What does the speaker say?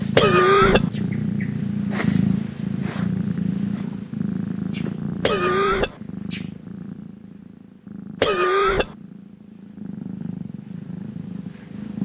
(no speech)